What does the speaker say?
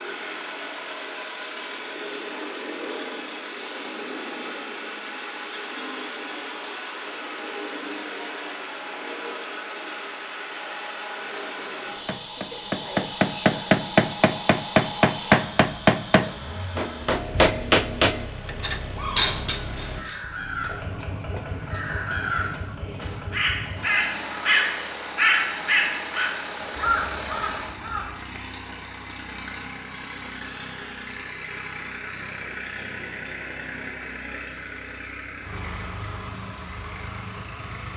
(no speech)